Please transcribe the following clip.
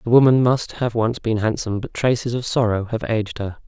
The woman must have once been handsome, but traces of sorrow have aged her.